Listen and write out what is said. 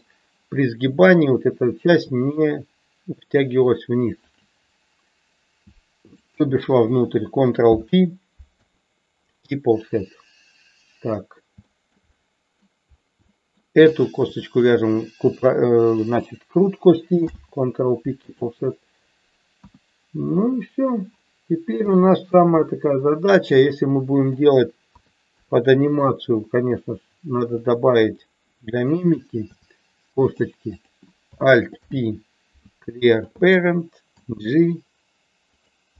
при сгибании вот эта часть не втягивалась вниз. Чтобы шла внутрь. Ctrl-P и Offset. Так. Эту косточку вяжем, значит, крут кости. Ctrl-P, Offset. Ну и все. Теперь у нас самая такая задача, если мы будем делать под анимацию, конечно, надо добавить для мимики косточки Alt-P, Clear Parent, G,